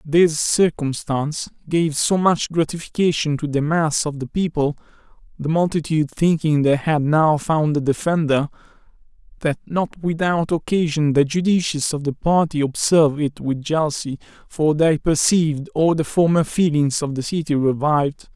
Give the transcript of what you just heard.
This circumstance gave so much gratification to the mass of the people, the multitude thinking they had now found a defender, that not without occasion the judicious of the party observed it with jealousy, for they perceived all the former feelings of the city revived.